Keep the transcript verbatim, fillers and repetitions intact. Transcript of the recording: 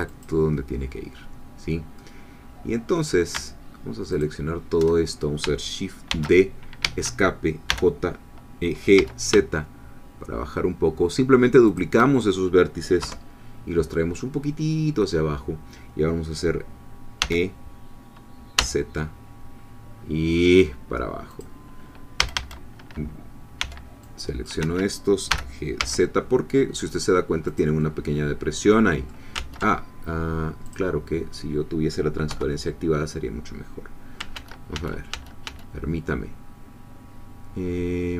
exacto donde tiene que ir, ¿sí? Y entonces vamos a seleccionar todo esto, vamos a hacer Shift D, escape, J, eh, G, Z, para bajar un poco. Simplemente duplicamos esos vértices y los traemos un poquitito hacia abajo. Y ahora vamos a hacer E, Z y para abajo. Selecciono estos, G, Z, porque si usted se da cuenta tienen una pequeña depresión ahí. Ah, ah, claro que si yo tuviese la transparencia activada sería mucho mejor. Vamos a ver, permítame. Eh,